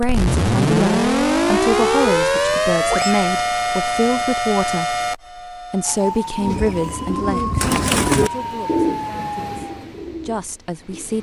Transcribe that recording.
rains upon the earth, until the hollows which the birds had made were filled with water, and so became rivers and lakes, little brooks and fountains, just as we see